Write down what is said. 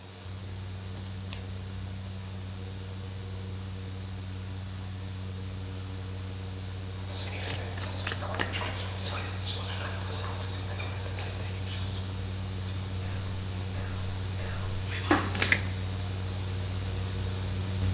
(no speech)